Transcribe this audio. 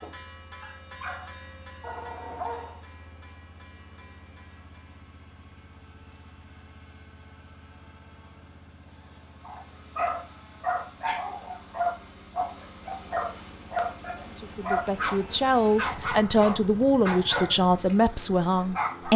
He took the book back to its shelf and turned to the wall on which the charts and maps were hung.